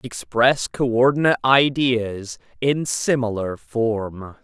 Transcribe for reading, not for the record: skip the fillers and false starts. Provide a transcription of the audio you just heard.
Express coordinate ideas in similar form.